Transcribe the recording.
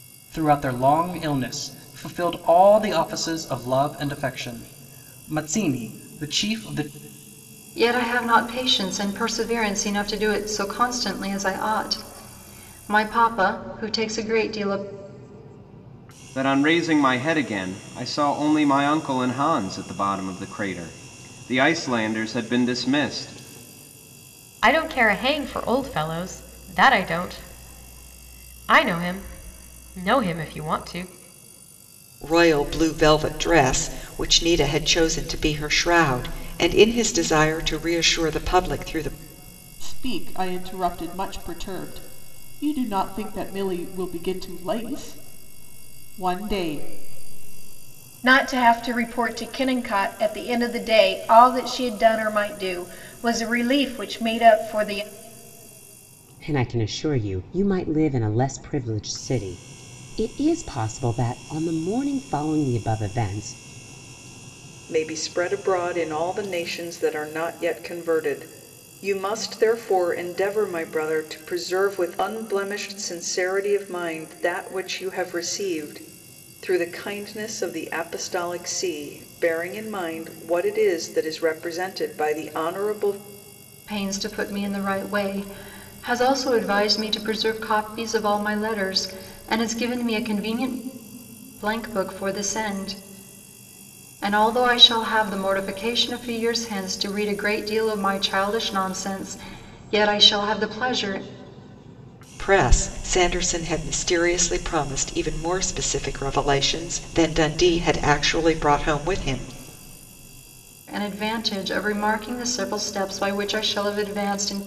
throughout their long illness, fulfilled all the offices of love and affection. Mazzini, the chief of the... Yet I have not patience and perseverance enough to do it so constantly as I ought. My papa, who takes a great deal of... But on raising my head again, I saw only my uncle and Hans at the bottom of the crater. The Icelanders had been dismissed. I don't care a hang for old fellows. That I don't. I know him. Know him if you want to. Royal blue velvet dress, which Nita had chosen to be her shroud, and in his desire to reassure the public through the... Speak, I interrupted, much perturbed. You do not think that Millie will begin to lace? One day. Not to have to report to Kennicott at the end of the day all that she had done or might do was a relief which made up for the... And I can assure you, you might live in a less privileged city. It is possible that, on the morning following the above events, may be spread abroad in all the nations that are not yet converted. You must therefore endeavor, my brother, to preserve with unblemished sincerity of mind that which you have received, through the kindness of the Apostolic See, bearing in mind what it is that is represented by the honorable pains to put me in the right way, has also advised me to preserve copies of all my letters, and has given me a convenient blank book for this end. And although I shall have the mortification a few years hence to read a great deal of my childish nonsense, yet I shall have the pleasure... Press, Sanderson had mysteriously promised even more specific revelations than Dundee had actually brought home with him. An advantage of remarking the several steps by which I shall have advanced in